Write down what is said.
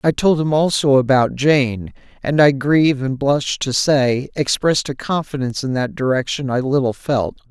I told him also about Jane, and I grieve and blush to say, expressed a confidence in that direction I little felt.